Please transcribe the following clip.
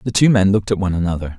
The two men looked at one another.